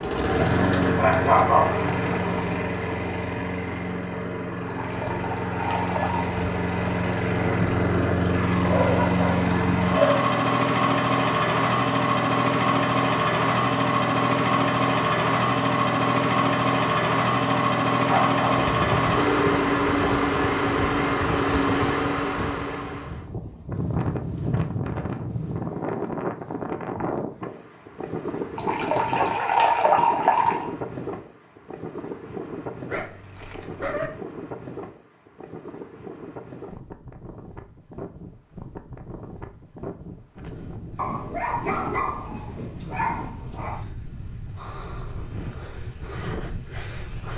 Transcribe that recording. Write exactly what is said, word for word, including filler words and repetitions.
(no speech)